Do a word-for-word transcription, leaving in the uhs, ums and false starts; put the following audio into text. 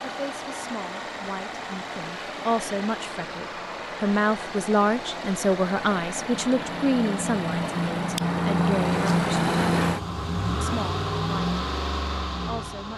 Her face was small, white and thin, also much freckled. Her mouth was large, and so were her eyes, which looked green in sunlight and grey and orange. Small, white, also much